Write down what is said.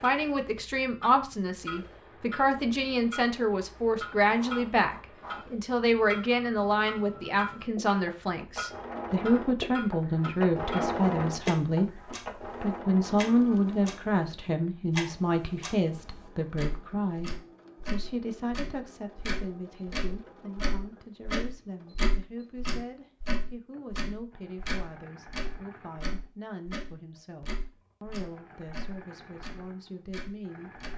Fighting with extreme obstinacy, the Carthaginian center was forced gradually back, until they were again in a line with the Africans on their flanks. The hoopoe trembled and drooped his feathers humbly, but when Solomon would have crushed him in his mighty fist, the bird cried. So she decided to accept his invitation and come to Jerusalem. The hoopoe said, "He who has no pity for others will find none for himself." Memorial of the service which once you did me,